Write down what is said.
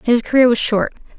His career was short.